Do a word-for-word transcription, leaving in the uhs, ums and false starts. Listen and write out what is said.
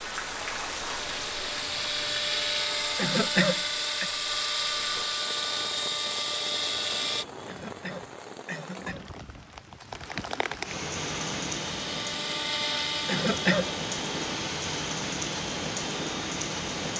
(no speech)